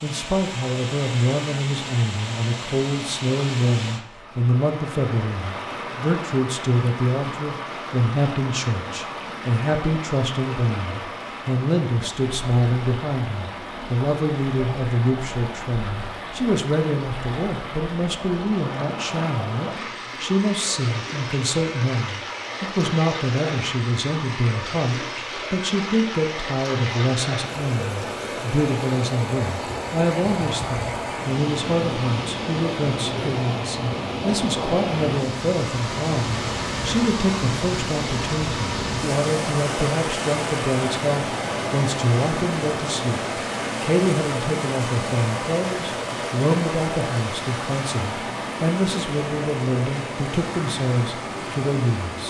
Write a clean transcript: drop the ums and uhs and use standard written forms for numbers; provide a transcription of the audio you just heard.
In spite, however, of non-enemies enemy on a cold, snowy morning in the month of February, Gertrude stood at the altar in Hampton Church, a happy, trusting bride, and Linda stood smiling behind her, the lovely leader of the loop-shaped tribe. She was ready enough to work, but it must be real, not shallow. She must sit and consult men. It was not that ever she resented being taught, but she did get tired of lessons only, beautiful as they were. I have always thought, and in his heart of hearts, he regrets giving us. This was quite another affair from Clara. She would take the first opportunity, water who had perhaps drunk the bride's health once too often went to sleep. Katie, having taken off her fine clothes, roamed about the house disconsolate, and Mrs. Woodward and Linda betook themselves to their meals.